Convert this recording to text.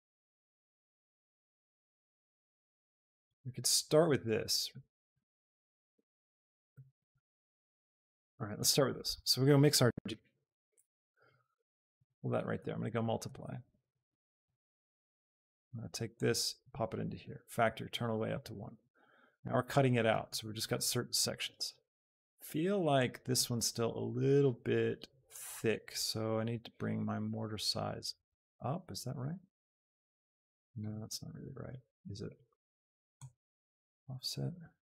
We could start with this. All right, let's start with this. So we're going to mix our G. Well, that right there. I'm going to go multiply. I'm going to take this, pop it into here. Factor, turn all the way up to 1. Now we're cutting it out, so we've just got certain sections. Feel like this one's still a little bit thick, so I need to bring my mortar size up. Is that right? No, that's not really right. Is it? Offset.